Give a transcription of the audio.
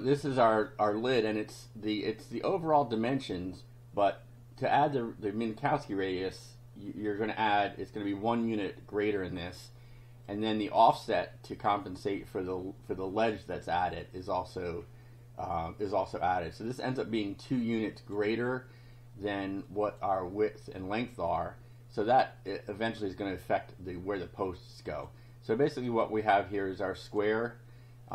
This is our lid, and it's the overall dimensions, but to add the Minkowski radius, you're going to add, it's going to be 1 unit greater in this, and then the offset to compensate for the ledge that's added is also added. So this ends up being 2 units greater than what our width and length are. So that eventually is going to affect where the posts go. So basically what we have here is our square.